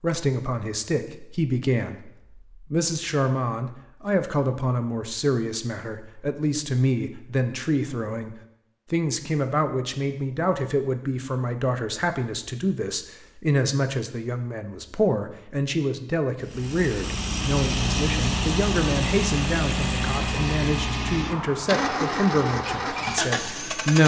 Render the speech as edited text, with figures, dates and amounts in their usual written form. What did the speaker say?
Resting upon his stick, he began. "Mrs. Charman, I have called upon a more serious matter, at least to me, than tree-throwing. Things came about which made me doubt if it would be for my daughter's happiness to do this, inasmuch as the young man was poor, and she was delicately reared. Knowing his mission, the younger man hastened down from the cot and managed to intercept the timber merchant, and said,